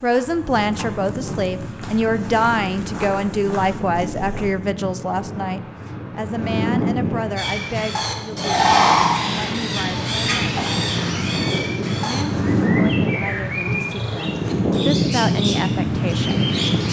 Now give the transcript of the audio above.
Rose and Blanche are both asleep, and you are dying to go and do likewise after your vigils last night. As a man and a brother, I beg you'll be quiet and let me write it. The man turned a brilliant eyelid into sequin, but this without any affectation.